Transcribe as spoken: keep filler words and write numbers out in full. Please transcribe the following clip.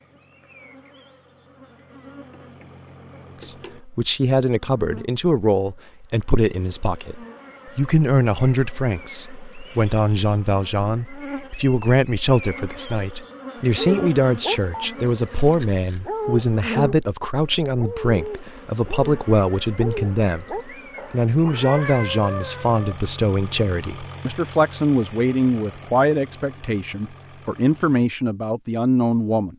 which he had in a cupboard, into a roll and put it in his pocket. "You can earn a hundred francs," went on Jean Valjean, "if you will grant me shelter for this night." Near Saint Médard's church there was a poor man who was in the habit of crouching on the brink of a public well which had been condemned, and on whom Jean Valjean was fond of bestowing charity. Mister Flexen was waiting with quiet expectation for information about the unknown woman.